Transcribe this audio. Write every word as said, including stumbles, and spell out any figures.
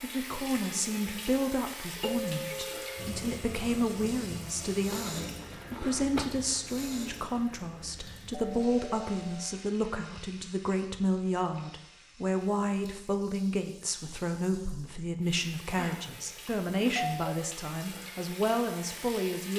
Every corner seemed filled up with ornament until it became a weariness to the eye and presented a strange contrast to the bald ugliness of the lookout into the great mill yard, where wide folding gates were thrown open for the admission of carriages. Termination by this time, as well and as fully as